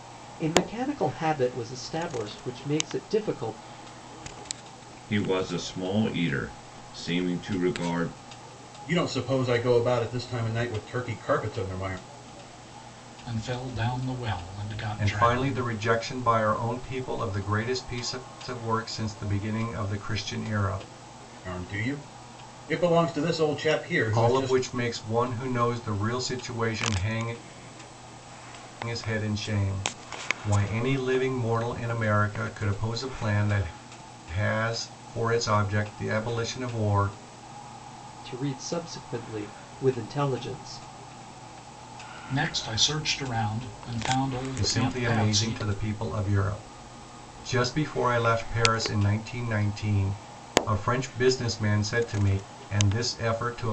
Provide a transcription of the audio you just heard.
A mechanical habit was established which makes it difficult. He was a small eater, seeming to regard... You don't suppose I go about at this time of night with Turkey carpets under my arm? And fell down the well and got drowned. And finally the rejection by our own people of the greatest piece of work since the beginning of the Christian era. Do you? It belongs to this old chap here. All of which makes one who knows the real situation hang his head in shame. Why any living mortal in America could oppose a plan that has for its object the abolition of war. To read subsequently with intelligence. Next I searched around and found old It's simply amazing to the people of Europe. Just before I left Paris in 1919, a French businessman said to me, and this effort to